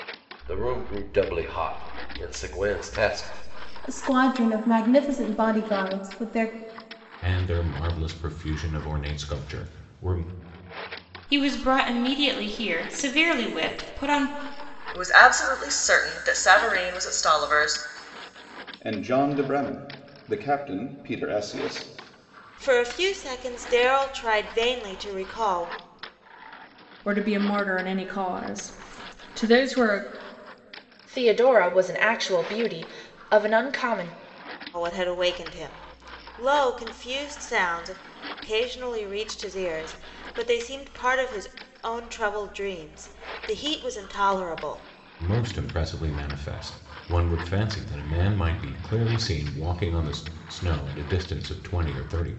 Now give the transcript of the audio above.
The room grew doubly hot in Seguin's task. A squadron of magnificent bodyguards with their marvelous profusion of ornate sculpture were... He was brought immediately here, severely whipped, put on... It was absolutely certain that Savareen was at Stolliver's. And John de Bremen, the captain, Peter Asius. For a few seconds, Darrell tried vainly to recall. Or to be a martyr in any cause. To those who are... Theodora was an actual beauty, of an uncommon... What had awakened him. Low, confused sounds occasionally reached his ears, but they seemed part of his own troubled dreams. The heat was intolerable. Most impressively manifest. One would fancy that a man might be clearly seen walking on the snow at a distance of 20 or 30